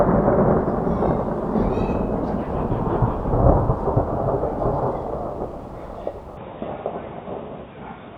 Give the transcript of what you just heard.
(no speech)